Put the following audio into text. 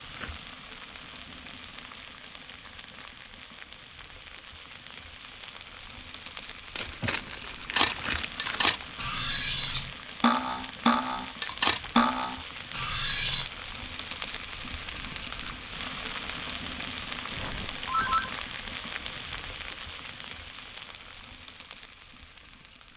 (no speech)